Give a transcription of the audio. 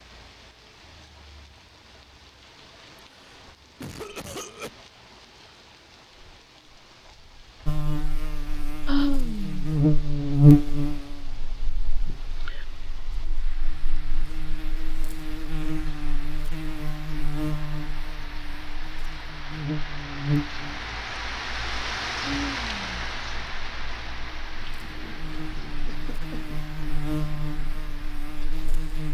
(no speech)